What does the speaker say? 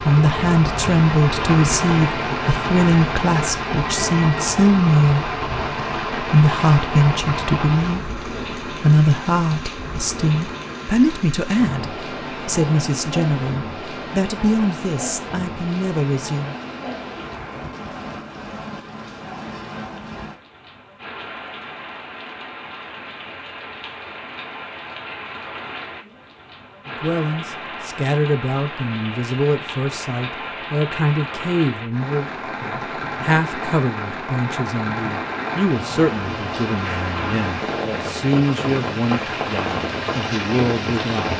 and the hand trembled to receive a thrilling clasp which seemed so near, and the heart ventured to believe another heart sting. "Permit me to add," said Mrs. General, "that beyond this I can never resume." Dwellings, scattered about and invisible at first sight, are a kind of cave or mold, half covered with branches and leaves. You will certainly be given there in the end, as soon as you have won it down of the world without.